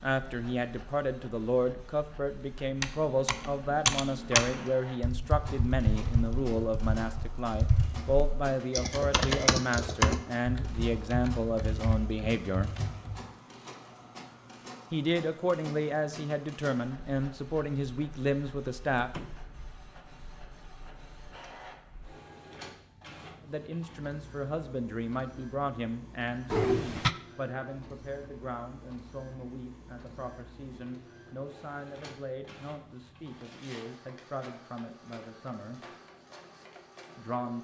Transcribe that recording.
After he had departed to the Lord, Cuthbert became provost of that monastery, where he instructed many in the rule of monastic life, both by the authority of a master and the example of his own behavior. He did accordingly as he had determined, and supporting his weak limbs with a staff, that instruments for husbandry might be brought him, and but having prepared the ground and sown the wheat at the proper season, no sign of a blade, not to speak of ears, had sprouted from it by the summer. Drawn